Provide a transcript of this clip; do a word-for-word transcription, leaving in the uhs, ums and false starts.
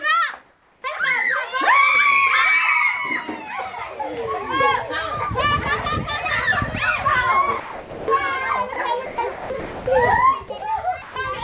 (no speech)